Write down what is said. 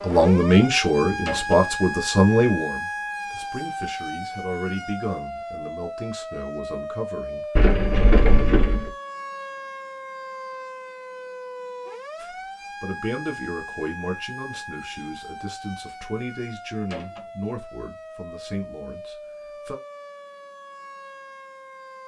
Along the main shore, in spots where the sun lay warm, the spring fisheries had already begun and the melting snow was uncovering. But a band of Iroquois marching on snowshoes a distance of 20 days' journey northward from the St. Lawrence felt